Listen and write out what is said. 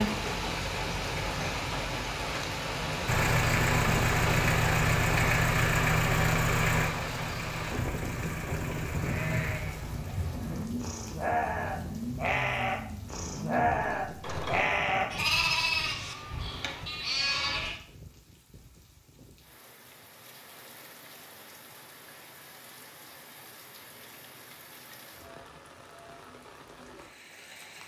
(no speech)